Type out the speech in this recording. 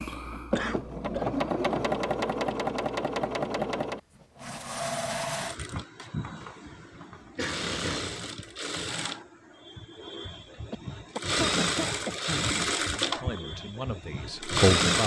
Pilot in one of these called the